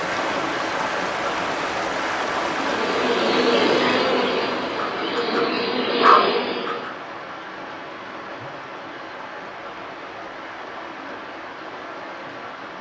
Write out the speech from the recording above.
(no speech)